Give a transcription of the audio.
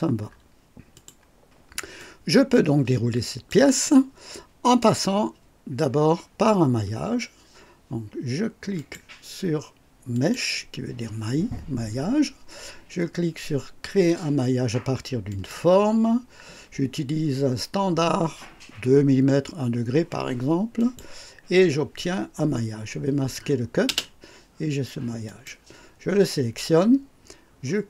s'en va. Je peux donc dérouler cette pièce en passant d'abord par un maillage. Donc je clique sur Mesh, qui veut dire maillage. Je clique sur créer un maillage à partir d'une forme. J'utilise un standard 2 mm 1 degré par exemple. Et j'obtiens un maillage. Je vais masquer le cut et j'ai ce maillage. Je le sélectionne. Je